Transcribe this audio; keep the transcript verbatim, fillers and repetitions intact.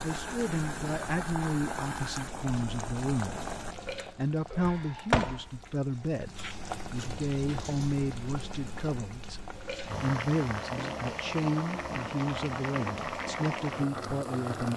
They stood in diagonally opposite corners of the room and upheld the hugest of feather beds with gay homemade worsted coverlets and valances that chained the hues of the rain, sniffed at the partly open